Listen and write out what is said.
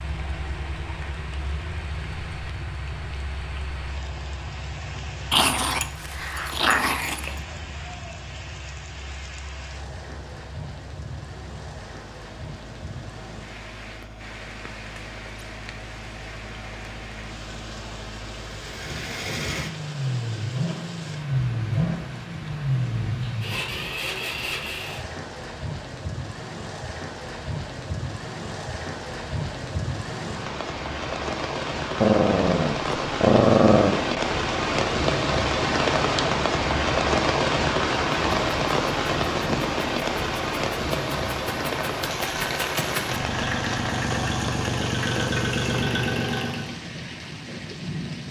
(no speech)